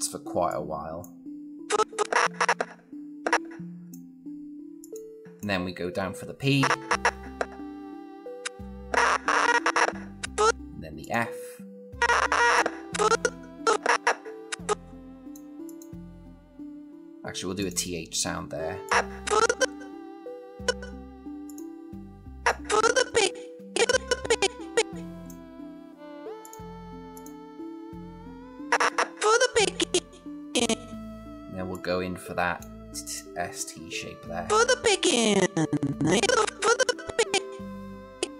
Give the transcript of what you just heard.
for quite a while. And then we go down for the P. And then the F. Actually, we'll do a TH sound there. And then we'll go in for that ST shape there. For the picking.